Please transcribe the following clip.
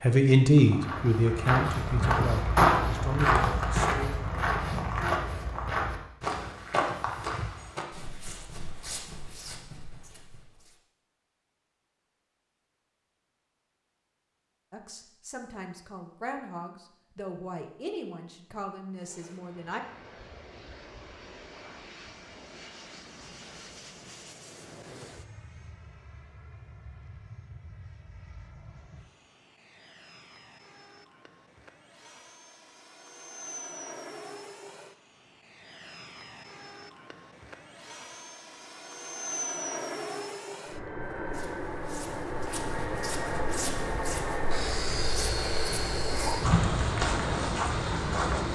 Heavy indeed grew the account of Peter Blood, based on the story. Ducks, sometimes called groundhogs, though why anyone should call them this is more than I...